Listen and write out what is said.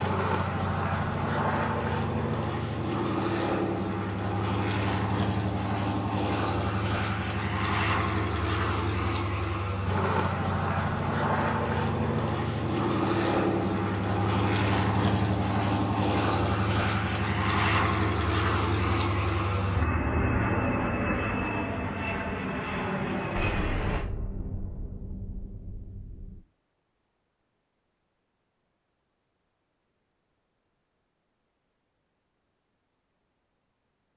(no speech)